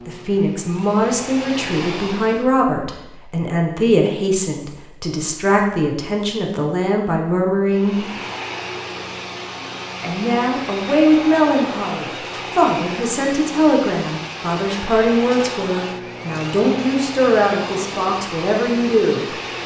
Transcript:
The phoenix modestly retreated behind Robert, and Anthea hastened to distract the attention of the lamb by murmuring, "And now away with melancholy. Father has sent a telegram. Father's parting words were, 'Now don't you stir out of this box, whatever you do.'